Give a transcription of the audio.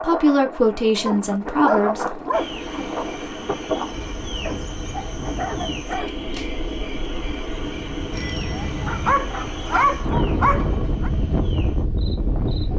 popular quotations and proverbs,